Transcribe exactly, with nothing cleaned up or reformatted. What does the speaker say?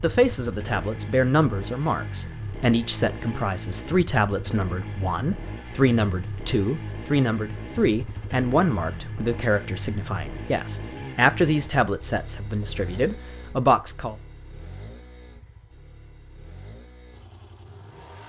The faces of the tablets bear numbers or marks, and each set comprises three tablets numbered one, three numbered two, three numbered three, and one marked with a character signifying guest. After these tablet sets have been distributed, a box called